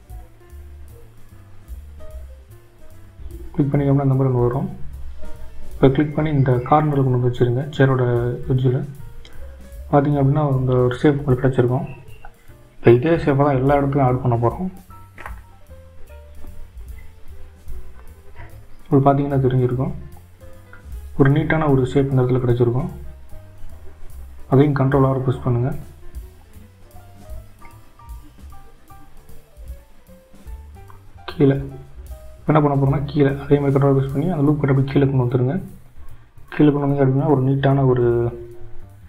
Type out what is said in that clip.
Click பண்ணிக்கோம்னா அந்த மாதிரி வரும். இப்போ கிளிக் பண்ணி இந்த கார்னருக்கு கொண்டு வந்து வச்சுருங்க. சேரோட எட்ஜில் பார்த்திங்க அப்படின்னா இந்த ஒரு ஷேப் உங்களுக்கு கிடச்சிருக்கும். இப்போ இதே ஷேப்பை தான் எல்லா இடத்துலையும் ஆட் பண்ண போகிறோம். இப்போ பார்த்திங்கன்னா தெரிஞ்சிருக்கும் ஒரு நீட்டான ஒரு ஷேப் இந்த இடத்துல கிடச்சிருக்கும். அதையும் கண்ட்ரோலாக ப்ரெஸ் பண்ணுங்கள். கீழே என்ன பண்ண போகிறோம்னா கீழே அதே மாதிரி கண்ட்ரோல் ப்ரெஸ் பண்ணி அந்த லூப் கட்ட அப்படி கீழே கொண்டு வந்துருங்க. கீழே கொண்டு வந்தீங்க அப்படின்னா ஒரு நீட்டான ஒரு